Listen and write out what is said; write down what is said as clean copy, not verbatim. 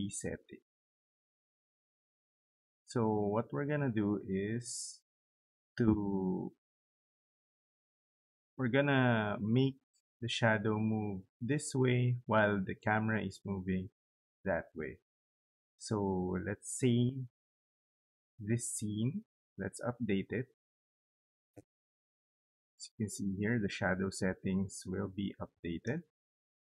reset it. So what we're gonna do is we're gonna make the shadow move this way while the camera is moving that way. So let's save this scene. Let's update it. As you can see here, the shadow settings will be updated.